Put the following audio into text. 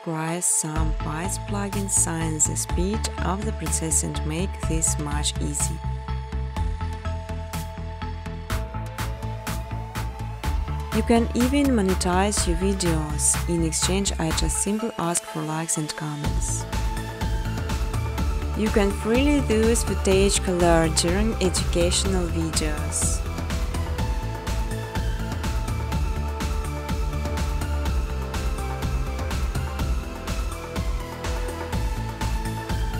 Requires some bytes plugin sign the speed of the process and make this much easy. You can even monetize your videos. In exchange, I just simply ask for likes and comments. You can freely use footage color during educational videos.